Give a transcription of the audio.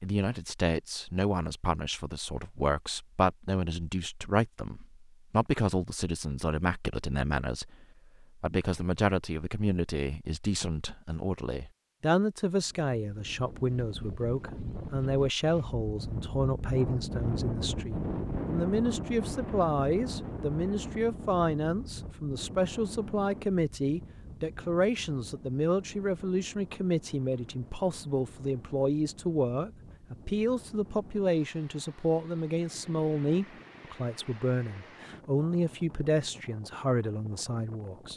In the United States, no one is punished for this sort of works, but no one is induced to write them. Not because all the citizens are immaculate in their manners, but because the majority of the community is decent and orderly. Down the Tverskaya, the shop windows were broken, and there were shell holes and torn up paving stones in the street. From the Ministry of Supplies, the Ministry of Finance, from the Special Supply Committee, declarations that the Military Revolutionary Committee made it impossible for the employees to work, appeals to the population to support them against Smolny. Lights were burning. Only a few pedestrians hurried along the sidewalks.